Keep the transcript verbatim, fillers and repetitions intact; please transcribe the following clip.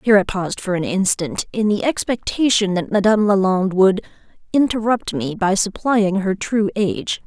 Here I paused for an instant, in the expectation that Madame Lalande would interrupt me by supplying her true age.